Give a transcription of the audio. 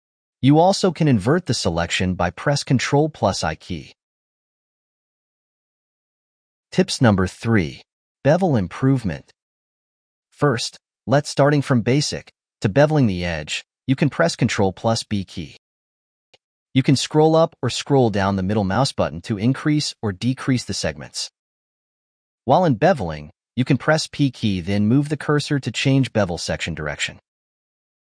You also can invert the selection by press Ctrl+I key. Tips number 3. Bevel improvement. First, let's starting from basic. To beveling the edge, you can press Ctrl+B key. You can scroll up or scroll down the middle mouse button to increase or decrease the segments. While in beveling, you can press P key, then move the cursor to change bevel section direction.